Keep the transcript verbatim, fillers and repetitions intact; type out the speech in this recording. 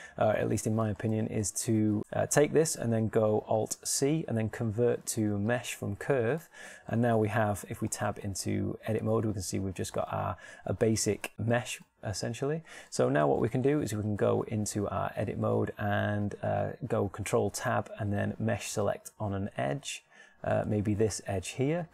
uh, at least in my opinion, is to uh, take this and then go Alt C and then convert to mesh from curve. And now we have, if we tab into edit mode, we can see we've just got our a basic mesh essentially. So now what we can do is we can go into our edit mode and uh, go Control Tab and then mesh select on an edge. Uh, maybe this edge here,